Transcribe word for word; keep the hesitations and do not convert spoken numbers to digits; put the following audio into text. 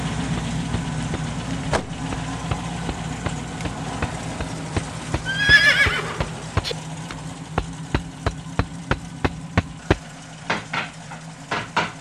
(no speech)